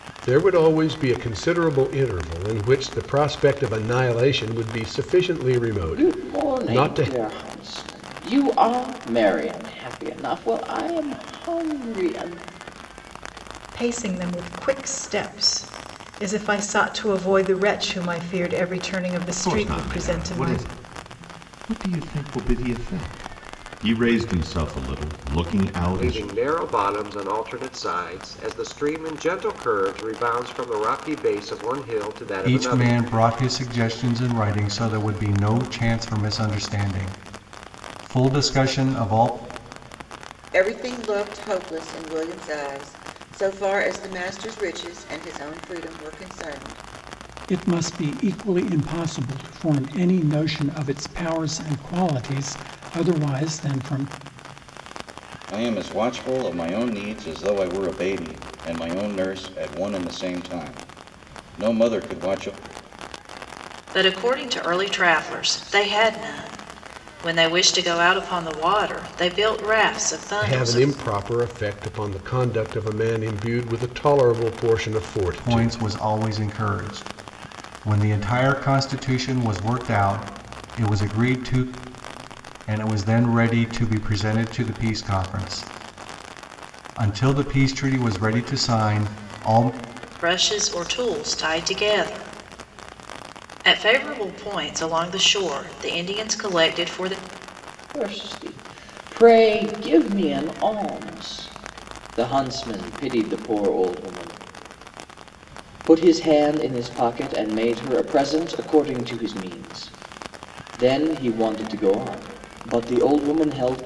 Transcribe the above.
There would always be a considerable interval in which the prospect of annihilation would be sufficiently remote. Good morning, dear Hans. You are merry and happy enough. Well, I am hungry and... Pacing them with quick steps, as if I sought to avoid the wretch whom I feared every turning of the street would present to me. What is it? What do you think will be the effect? He raised himself a little, looking out, leaving narrow bottoms on alternate sides, as the stream in gentle curves rebounds from the rocky base of one hill to that of another. Each man brought his suggestions in writing so there would be no chance for misunderstanding. Full discussion of all... Everything looked hopeless in William's eyes, so far as the master's riches and his own freedom were concerned. It must be equally impossible to form any notion of its powers and qualities otherwise than from... I am as watchful of my own needs as though I were a baby and my own nurse at one and the same time. No mother could watch up. But according to early travelers, they had none. When they wished to go out upon the water, they built rafts of bundles. Have an improper effect upon the conduct of a man imbued with a tolerable portion of fortitude. Points was always encouraged. When the entire Constitution was worked out, it was agreed to, and it was then ready to be presented to the peace conference. Until the peace treaty was ready to sign, all brushes or tools tied together. At favorable points along the shore, the Indians collected for the... Thirsty, pray give me an alms. The huntsman pitied the poor old woman, put his hand in his pocket and made her a present according to his means. Then he wanted to go on, but the old woman held